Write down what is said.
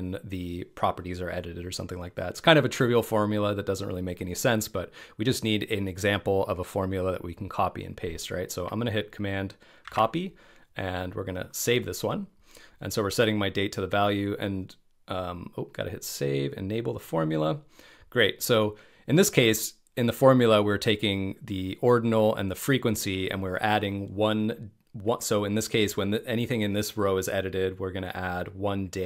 the properties are edited or something like that. It's kind of a trivial formula that doesn't really make any sense, but we just need an example of a formula that we can copy and paste, right? So I'm going to hit Command copy, and we're going to save this one. And so we're setting my date to the value, and got to hit save, enable the formula. Great. So in this case, in the formula, we're taking the ordinal and the frequency, and we're adding one. So in this case, when anything in this row is edited, we're going to add 1 day.